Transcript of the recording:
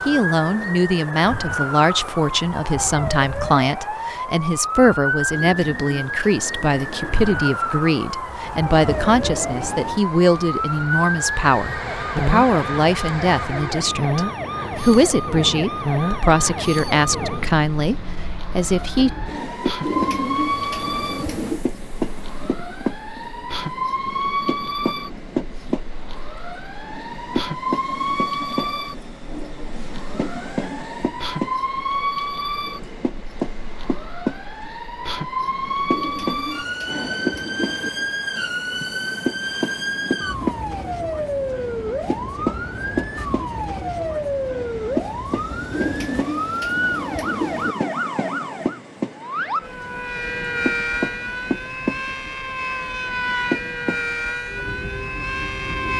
He alone knew the amount of the large fortune of his sometime client, and his fervor was inevitably increased by the cupidity of greed, and by the consciousness that he wielded an enormous power, the power of life and death in the district. "Who is it, Brigitte?" the prosecutor asked kindly, as if he...